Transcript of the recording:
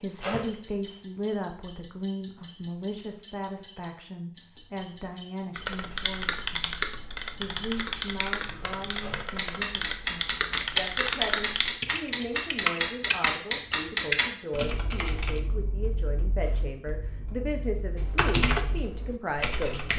His heavy face lit up with a gleam of malicious satisfaction as Diana came towards him. His weak mouth broadened in wicked smile. Dr. Cutting, please make some noises audible through the bolted door to communicate with the adjoining bedchamber. The business of a sleuth seemed to comprise going to